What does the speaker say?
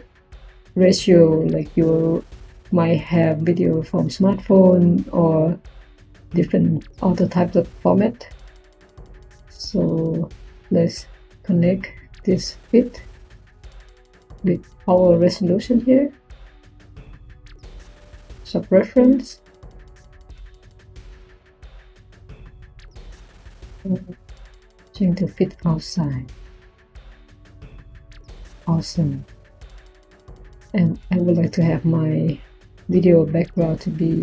ratio, like you might have video from smartphone or different other types of format. So let's connect this fit with our resolution here. Sub-reference. Change to fit outside. Awesome. And I would like to have my video background to be